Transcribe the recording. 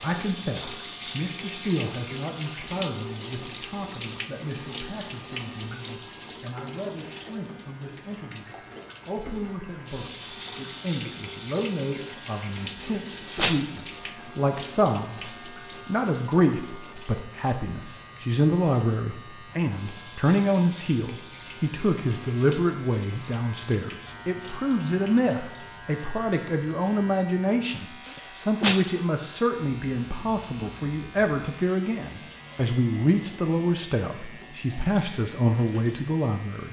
I confess, Mr. Steele has not inspired me with the confidence that Mr. Patrick gave to me, and I rather shrink from this interview, opening with a burst which ended with low notes of an intense sweetness, like sobs, not of grief, but happiness. "She's in the library." And, turning on his heel, he took his deliberate way downstairs. "It proves it a myth, a product of your own imagination, something which it must certainly be impossible for you ever to fear again." As we reached the lower step, she passed us on her way to the library.